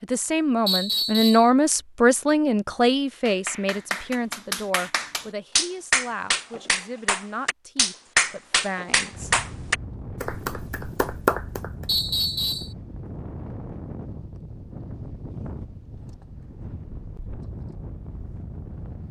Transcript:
At the same moment, an enormous, bristling and clayey face made its appearance at the door, with a hideous laugh which exhibited not teeth, but fangs.